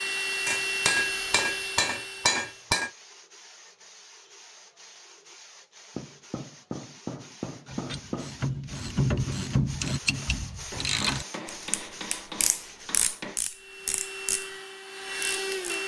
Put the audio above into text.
(no speech)